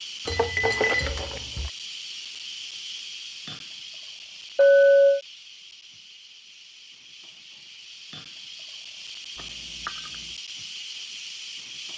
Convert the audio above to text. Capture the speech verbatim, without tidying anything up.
(no speech)